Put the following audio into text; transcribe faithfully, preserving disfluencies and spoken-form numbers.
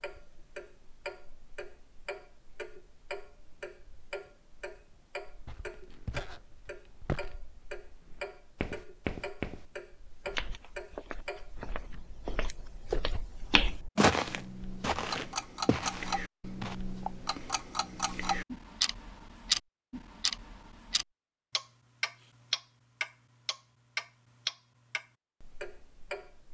(no speech)